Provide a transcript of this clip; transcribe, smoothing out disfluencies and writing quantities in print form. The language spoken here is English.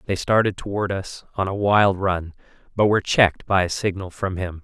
They started toward us on a wild run, but were checked by a signal from him.